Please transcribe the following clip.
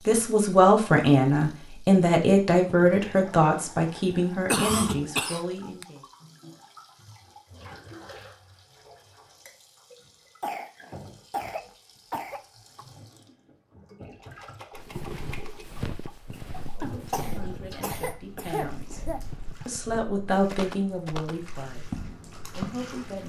This was well for Anna in that it diverted her thoughts by keeping her energies fully engaged. Slept without thinking of Willie Fry and hoping that